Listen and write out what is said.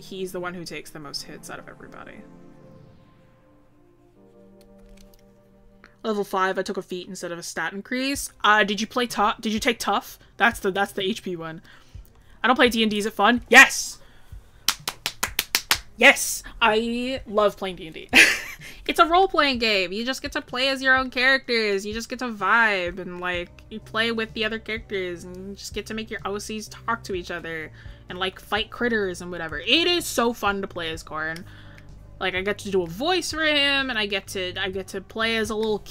he's the one who takes the most hits out of everybody. Level 5, I took a feat instead of a stat increase. Did you play tough? Did you take tough? That's the HP one. I don't play D&D. Is it fun? Yes! Yes! I love playing D&D. It's a role-playing game. You just get to play as your own characters. You just get to vibe and, like, you play with the other characters and you just get to make your OCs talk to each other and, like, fight critters and whatever. It is so fun to play as Corrin. Like, I get to do a voice for him, and I get to play as a little